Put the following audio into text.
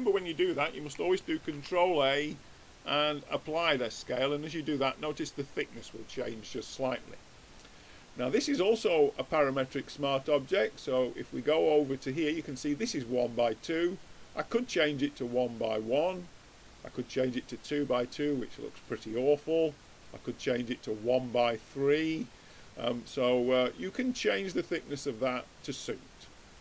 Remember, when you do that, you must always do Control A and apply this scale, and as you do that, notice the thickness will change just slightly. Now this is also a parametric smart object, so if we go over to here, you can see this is 1:2. I could change it to 1:1. I could change it to 2:2, which looks pretty awful. I could change it to 1:3. So you can change the thickness of that to suit.